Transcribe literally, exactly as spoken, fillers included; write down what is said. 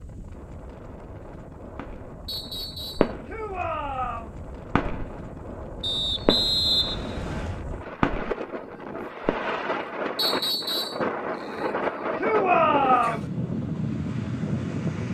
(no speech)